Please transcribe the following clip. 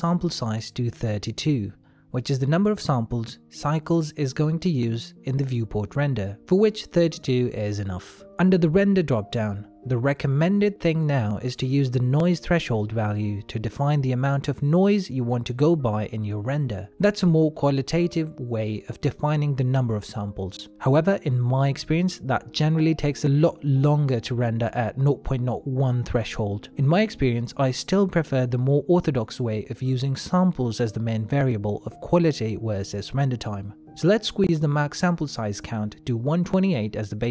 sample size to 32, which is the number of samples Cycles is going to use in the viewport render, for which 32 is enough. Under the render dropdown, the recommended thing now is to use the noise threshold value to define the amount of noise you want to go by in your render. That's a more qualitative way of defining the number of samples. However, in my experience, that generally takes a lot longer to render at 0.01 threshold. In my experience, I still prefer the more orthodox way of using samples as the main variable of quality versus render time. So let's squeeze the max sample size count to 128 as the base